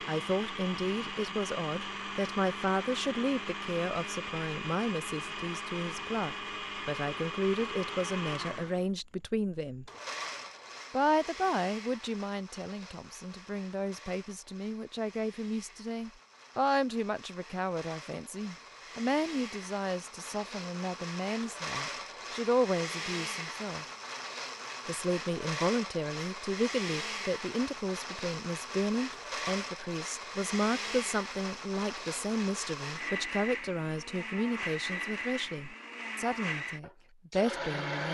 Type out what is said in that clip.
I thought, indeed, it was odd that my father should leave the care of supplying my necessities to his clerk, but I concluded it was a matter arranged between them. By the by, would you mind telling Thompson to bring those papers to me which I gave him yesterday? I'm too much of a coward, I fancy. A man who desires to soften another man's life should always abuse himself. This led me involuntarily to recollect that the intercourse between Miss Vernon and the priest was marked with something like the same mystery which characterized her communications with Rashleigh. Sudden attack, that being